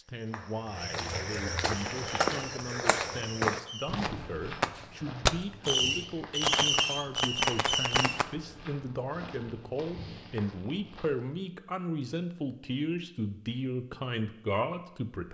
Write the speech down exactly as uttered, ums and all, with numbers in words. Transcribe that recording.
ten wide. The composer sent the number ten was done to her to beat her little aching heart with her tiny fist in the dark and the cold, and weep her meek unresentful tears to dear kind God to protect